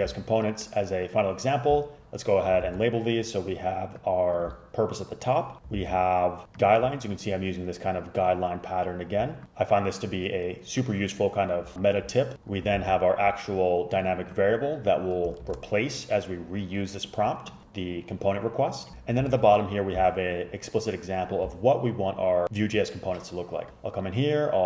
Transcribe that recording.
As components, as a final example, let's go ahead and label these. So we have our purpose at the top. We have guidelines. You can see I'm using this kind of guideline pattern again. I find this to be a super useful kind of meta tip. We then have our actual dynamic variable that will replace as we reuse this prompt, the component request. And then at the bottom here, we have an explicit example of what we want our Vue.js components to look like. I'll come in here,